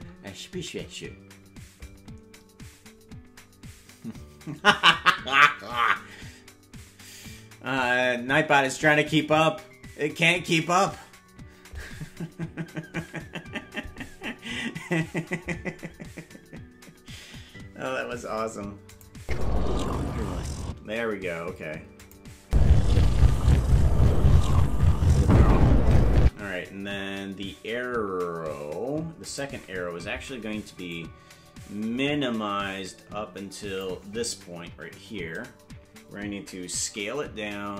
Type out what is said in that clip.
Śpi, świeci. Nightbot is trying to keep up. It can't keep up. Oh, that was awesome. There we go, okay. Alright, and then the arrow, the second arrow is actually going to be minimized up until this point right here. We're going to need to scale it down